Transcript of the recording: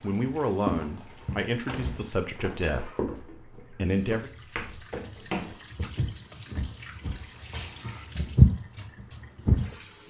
When we were alone, I introduced the subject of death and endeavored